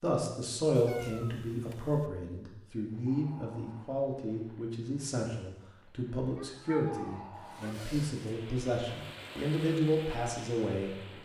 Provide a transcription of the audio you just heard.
Thus, the soil came to be appropriated through need of the equality which is essential to public security and peaceable possession. The individual passes away,